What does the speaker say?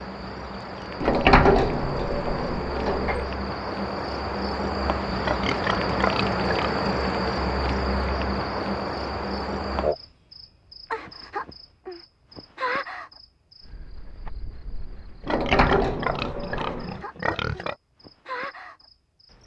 (no speech)